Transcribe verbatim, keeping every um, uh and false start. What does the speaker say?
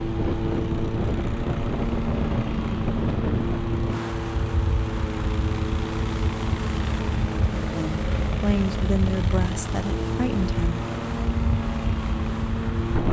flames within their breast that had frightened him.